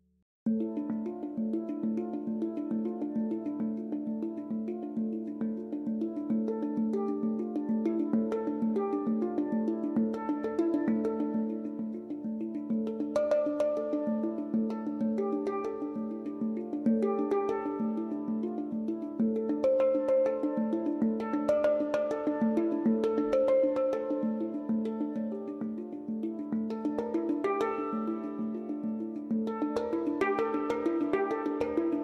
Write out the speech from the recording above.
(no speech)